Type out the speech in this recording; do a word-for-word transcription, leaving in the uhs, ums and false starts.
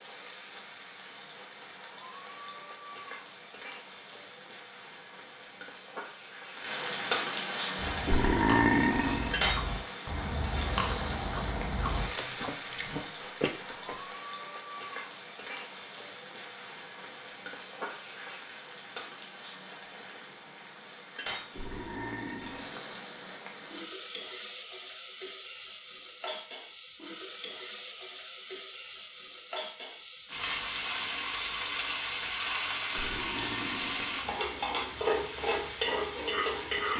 (no speech)